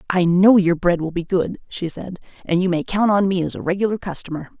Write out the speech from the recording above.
"I know your bread will be good," she said, "and you may count on me as a regular customer."